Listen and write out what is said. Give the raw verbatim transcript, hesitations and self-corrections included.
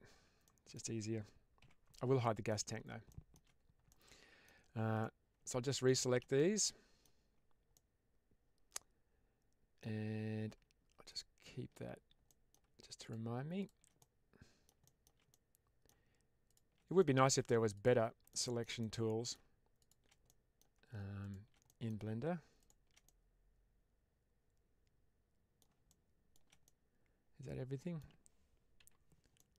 It's just easier. I will hide the gas tank though. Uh, so I'll just reselect these. And I'll just keep that just to remind me. It would be nice if there was better selection tools um, in Blender. Is that everything?